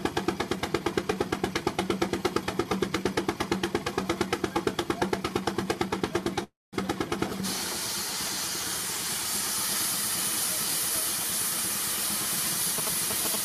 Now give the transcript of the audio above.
(no speech)